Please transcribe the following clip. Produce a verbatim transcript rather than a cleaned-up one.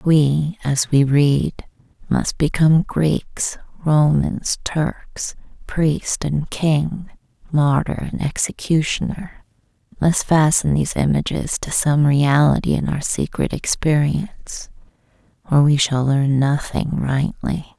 We, as we read, must become Greeks, Romans, Turks, priest and king, martyr and executioner. Let's fasten these images to some reality in our secret experience, or we shall learn nothing rightly.